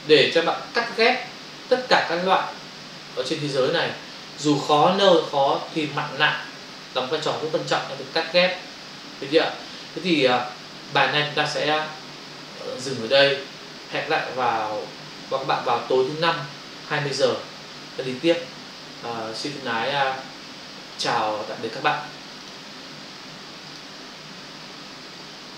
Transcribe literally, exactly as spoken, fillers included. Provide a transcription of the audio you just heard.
để cho bạn cắt ghép tất cả các loại ở trên thế giới này, dù khó nơi khó thì mặt nạ đóng vai trò rất quan trọng trong việc cắt ghép. Thế thì, thế thì bài này chúng ta sẽ dừng ở đây. Hẹn lại vào các bạn vào tối thứ năm hai mươi giờ ta đi tiếp. À, xin thân ái chào tạm biệt các bạn.